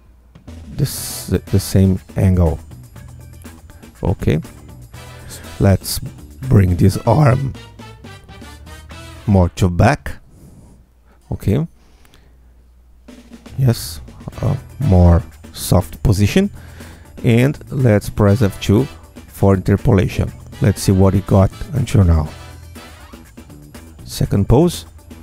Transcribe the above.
the same angle. Okay, let's bring this arm more to back. Okay, yes, more soft position, and let's press F2 for interpolation. Let's see what it got until now. Second pose.